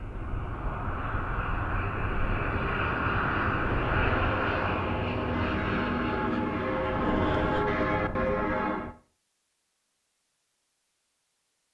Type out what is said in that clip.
(no speech)